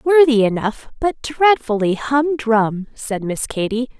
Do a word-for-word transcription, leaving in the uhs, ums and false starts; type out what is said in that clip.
"Worthy enough, but dreadfully humdrum," said Miss Katy.